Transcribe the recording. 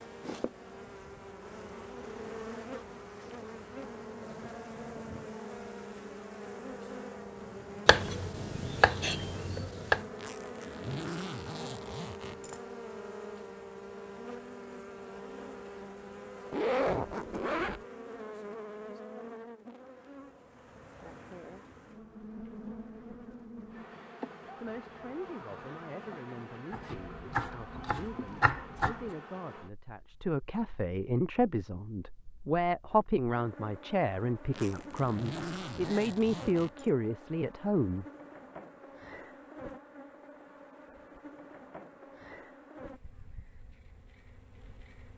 The most friendly robin I ever remember meeting was out of England, visiting a garden attached to a cafe in Trebizond, where, hopping round my chair and picking up crumbs, it made me feel curiously at home.